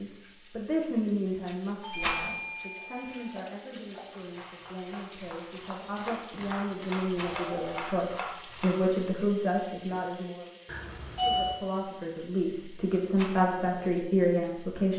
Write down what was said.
But this, in the meantime, must be allowed. Its sentiments are ever the experience of blame or praise which have objects beyond the dominion of the will or choice, and of which it behooves us, if not as moralists, so as philosophers at least, to give some satisfactory theory and explication.